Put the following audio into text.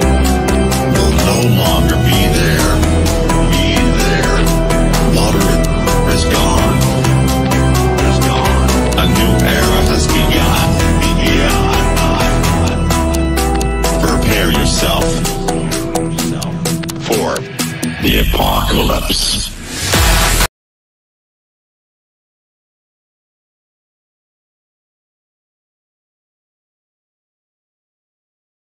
will no longer be there. Moderate is gone. A new era has begun. Prepare yourself for the apocalypse.